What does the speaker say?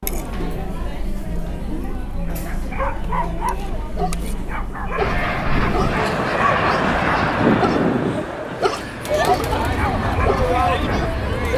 (no speech)